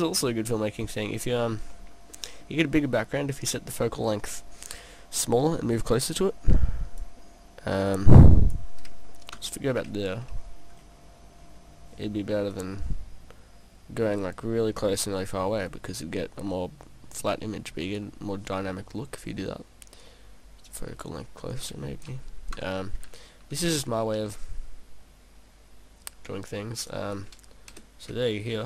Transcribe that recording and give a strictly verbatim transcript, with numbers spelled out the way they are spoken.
also a good filmmaking thing. If you um, you get a bigger background if you set the focal length smaller and move closer to it. Um, let's forget about there. It'd be better than going like really close and really far away, because you'd get a more flat image, but you get a more dynamic look if you do that. Focal length closer, maybe. Um, this is just my way of doing things. Um, so there you here.